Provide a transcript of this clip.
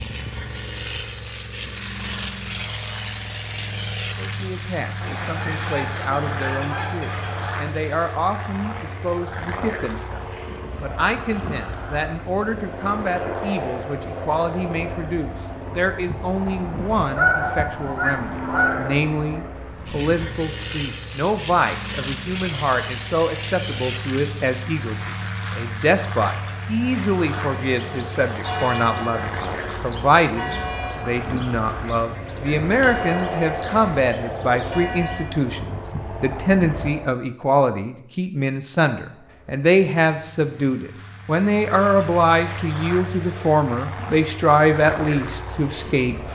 Making a task is something placed out of their own sphere, and they are often disposed to forget themselves. But I contend that in order to combat the evils which equality may produce, there is only one effectual remedy, namely, political freedom. No vice of the human heart is so acceptable to it as egotism. A despot easily forgives his subjects for not loving him, provided they do not love him. The Americans have combated by free institutions the tendency of equality to keep men asunder, and they have subdued it. When they are obliged to yield to the former, they strive at least to escape